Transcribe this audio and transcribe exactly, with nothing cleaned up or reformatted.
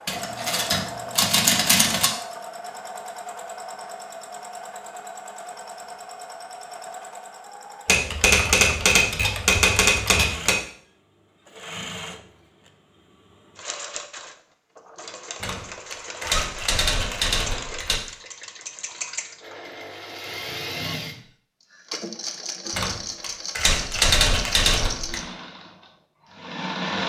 (no speech)